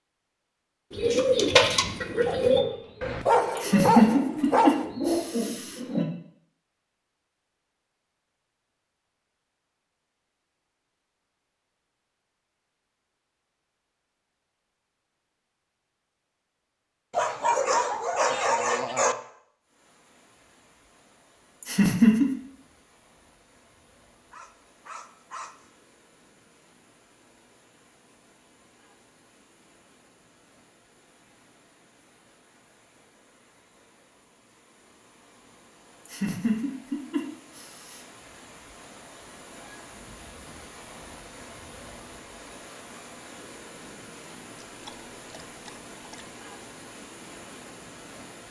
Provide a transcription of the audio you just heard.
(no speech)